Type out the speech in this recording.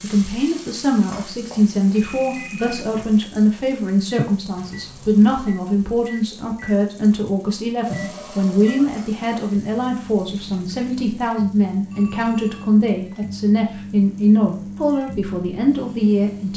The campaign of the summer of 1674 thus opened under favouring circumstances, but nothing of importance occurred until August 11, when William at the head of an allied force of some 70,000 men encountered Condé at Seneffe in Hainault. Before the end of the year, in